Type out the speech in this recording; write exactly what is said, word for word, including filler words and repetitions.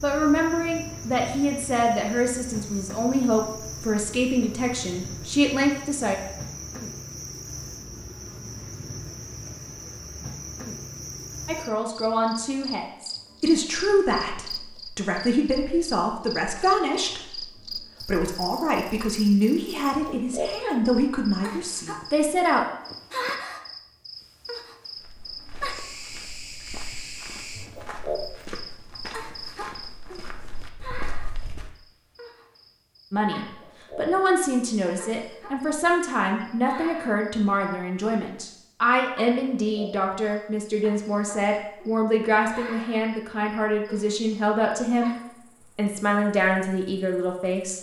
But remembering that he had said that her assistance was his only hope for escaping detection, she at length decided my curls grow on two heads. It is true that, directly he bit a piece off, the rest vanished. But it was all right because he knew he had it in his hand, though he could neither see. They set out. Money, but no one seemed to notice it, and for some time nothing occurred to mar their enjoyment. I am indeed, Doctor, Mister Dinsmore said, warmly grasping the hand the kind-hearted physician held out to him, and smiling down into the eager little face.